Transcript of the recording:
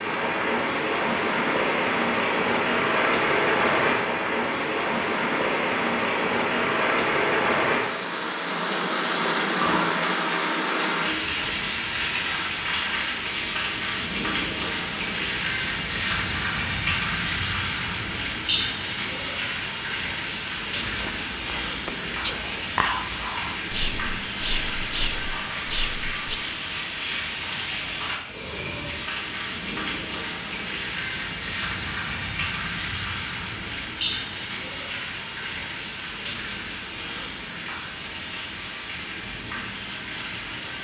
(no speech)